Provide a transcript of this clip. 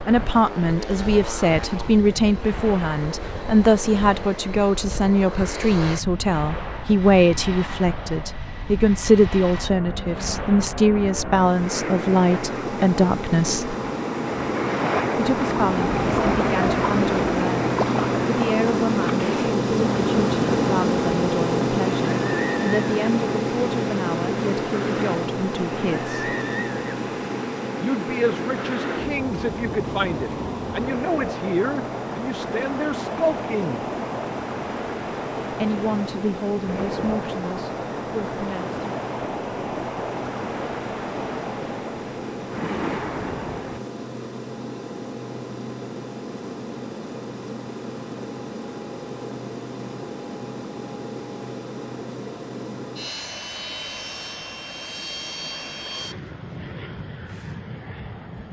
An apartment, as we have said, had been retained beforehand, and thus he had but to go to Signor Pastrini's hotel. He weighed, he reflected, he considered the alternatives, the mysterious balance of light and darkness. He took his fowling-piece and began to undo the land, with the air of a man who fulfilled the duty rather than enjoying the pleasure, and at the end of a quarter of an hour he had killed a goat and 2 kids. You'd be as rich as kings if you could find it. And you know it's here, and you stand there skulking. Anyone to behold him thus motionless would have pronounced him.